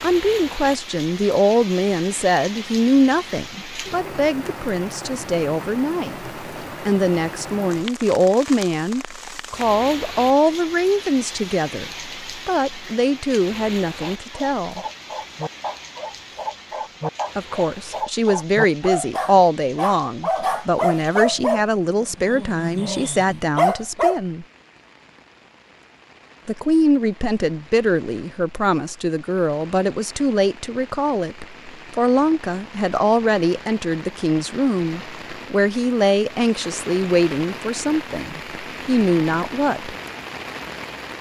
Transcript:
On being questioned, the old man said he knew nothing, but begged the prince to stay overnight. And the next morning the old man called all the ravens together, but they too had nothing to tell. Of course, she was very busy all day long, but whenever she had a little spare time, she sat down to spin. The queen repented bitterly her promise to the girl, but it was too late to recall it, for Lanka had already entered the king's room, where he lay anxiously waiting for something. He knew not what.